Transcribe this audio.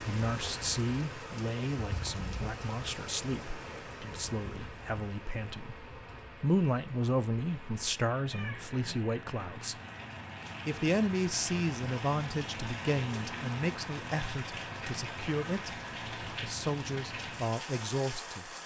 The notched sea lay like some black monster asleep, and slowly, heavily panting. Moonlight was over me, with stars and fleecy white clouds. If the enemy sees an advantage to be gained and makes no effort to secure it, the soldiers are exhausted.